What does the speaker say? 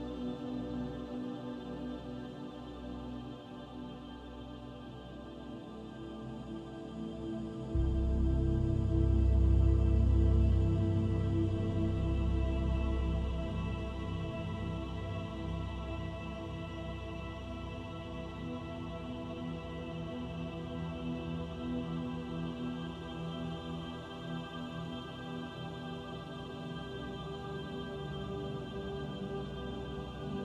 (no speech)